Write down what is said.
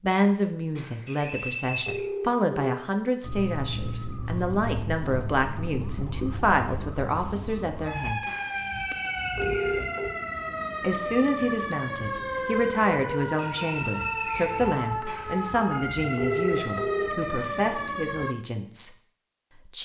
Bands of music led the procession, followed by 100 state ushers and the like number of black mutes in 2 files with their officers at their head. As soon as he dismounted, he retired to his own chamber, took the lamp, and summoned the genie as usual, who professed his allegiance.